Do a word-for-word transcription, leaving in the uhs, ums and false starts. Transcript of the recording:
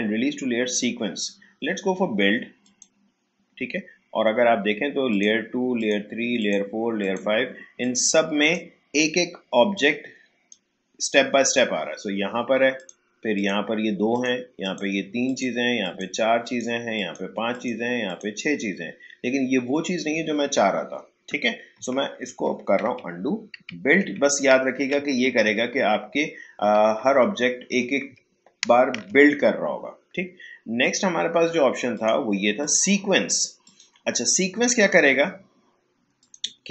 Release two layer sequence, let's go for build, ठीक है। और अगर आप देखें तो layer two, layer three, layer four, layer five, इन सब में एक एक ऑब्जेक्ट स्टेप बाय स्टेप आ रहा है। सो so, यहाँ पर है, फिर यहाँ पर ये दो हैं, यहाँ पे ये तीन चीज़ें हैं, यहाँ पे चार चीज़ें हैं, यहाँ पे पांच चीज़ें हैं, यहाँ पे छह चीज़ें हैं, लेकिन ये वो चीज़ नहीं है जो मैं चाह रहा था, ठीक है। सो so, मैं इसको अब कर रहा हूँ अंडू बिल्ड। बस याद रखिएगा कि ये करेगा कि आपके आ, हर ऑब्जेक्ट एक एक बार बिल्ड कर रहा होगा, ठीक। नेक्स्ट हमारे पास जो ऑप्शन था वो ये था सीक्वेंस। अच्छा, सीक्वेंस क्या करेगा